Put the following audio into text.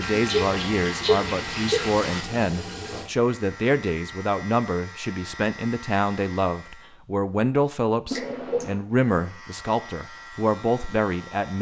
days of our years are but 80, shows that their days without number should be spent in the town they loved, where Wendell Phillips and Rimmer the sculptor, who are both buried at